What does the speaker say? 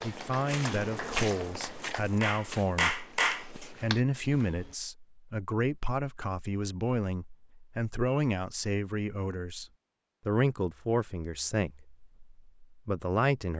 A fine bed of coals had now formed, and in a few minutes a great pot of coffee was boiling and throwing out savory odors. The wrinkled forefinger sank, but the light in